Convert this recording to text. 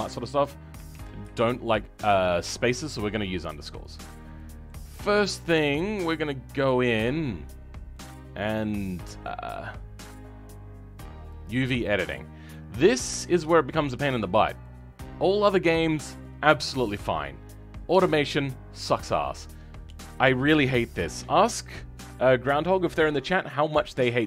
that sort of stuff don't like spaces, so we're going to use underscores. First thing, we're going to go in and UV editing. This is where it becomes a pain in the butt. All other games, absolutely fine. Automation sucks ass. I really hate this. Ask Groundhog if they're in the chat how much they hate